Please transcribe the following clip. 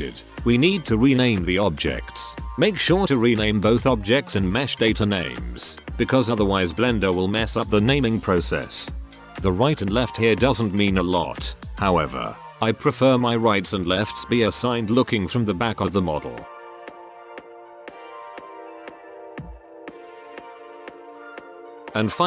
We need to rename the objects. Make sure to rename both objects and mesh data names, because otherwise Blender will mess up the naming process. The right and left here doesn't mean a lot, however, I prefer my rights and lefts be assigned looking from the back of the model. And